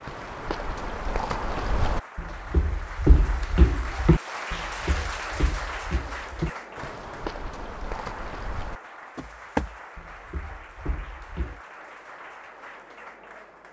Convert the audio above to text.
(no speech)